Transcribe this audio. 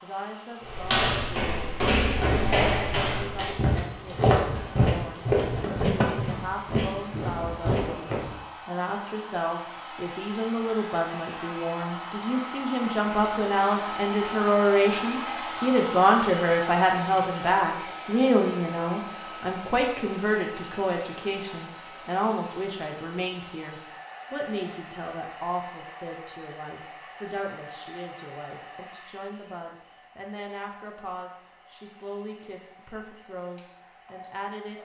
Guys, that's so cool. You guys definitely born to have own flower buttons and ask yourself if even the little bud might be warm. Did you see him jump up when Alice ended her oration? He'd have gone to her if I hadn't held him back. Really, you know, I'm quite converted to coeducation and almost wish I'd remained here. What made you tell that awful fib to your wife? For doubtless she is your wife. To join the bud, and then after a pause she slowly kissed the perfect rose and added it